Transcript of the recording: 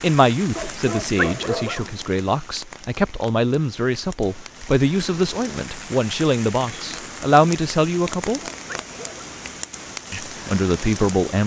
"In my youth," said the sage as he shook his grey locks, "I kept all my limbs very supple by the use of this ointment, 1 shilling the box. Allow me to sell you a couple?" Under the favourable